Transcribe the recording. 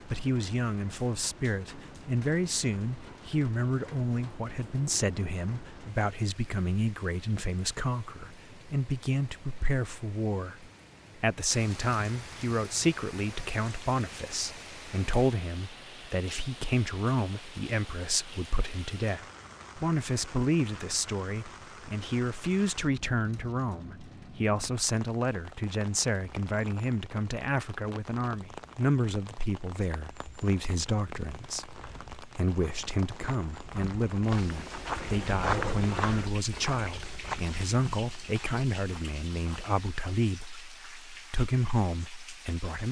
But he was young and full of spirit, and very soon he remembered only what had been said to him about his becoming a great and famous conqueror, and began to prepare for war. At the same time, he wrote secretly to Count Boniface, and told him that if he came to Rome, the Empress would put him to death. Boniface believed this story, and he refused to return to Rome. He also sent a letter to Genseric inviting him to come to Africa with an army. Numbers of the people there believed his doctrines, and wished him to come and live among them. They died when Muhammad was a child, and his uncle, a kind-hearted man named Abu Talib, took him home and brought him